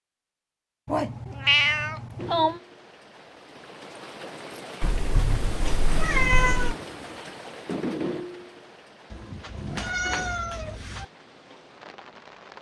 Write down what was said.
What? Home.